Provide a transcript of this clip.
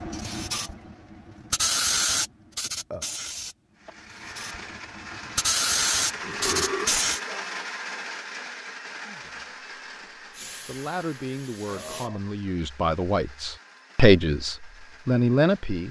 The latter being the word commonly used by the whites. Pages: Lenni Lenape,